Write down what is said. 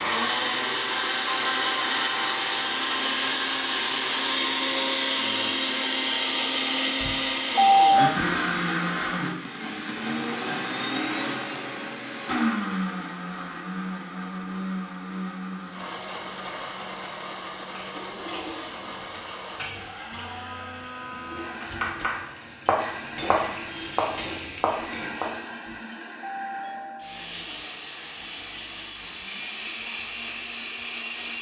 (no speech)